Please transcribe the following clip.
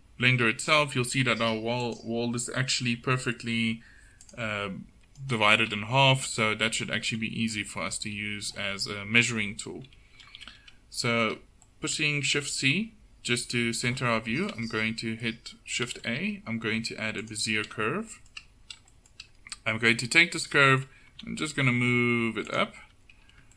Blender itself, you'll see that our wall is actually perfectly divided in half, so that should actually be easy for us to use as a measuring tool. So pushing Shift-C just to center our view, I'm going to hit Shift-A. I'm going to add a Bezier curve. I'm going to take this curve, I'm just going to move it up.